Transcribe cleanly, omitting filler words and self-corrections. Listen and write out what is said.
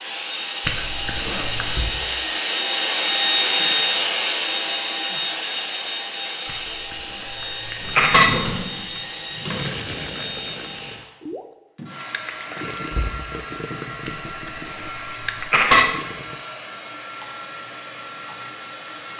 (no speech)